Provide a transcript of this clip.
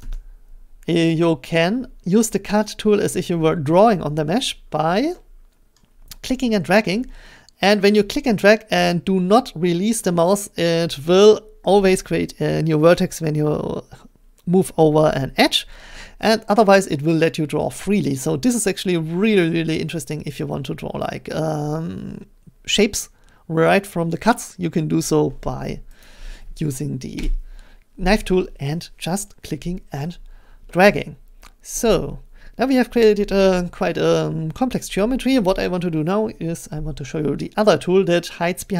You can use the cut tool as if you were drawing on the mesh by clicking and dragging. And when you click and drag and do not release the mouse, it will always create a new vertex when you move over an edge. And otherwise it will let you draw freely. So this is actually really, really interesting if you want to draw like shapes right from the cuts. You can do so by using the knife tool and just clicking and dragging. So now we have created quite a complex geometry. What I want to do now is I want to show you the other tool that hides behind